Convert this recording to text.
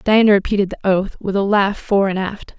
Diana repeated the oath with a laugh fore and aft.